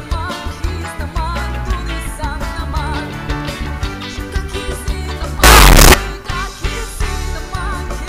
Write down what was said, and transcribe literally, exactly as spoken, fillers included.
(no speech)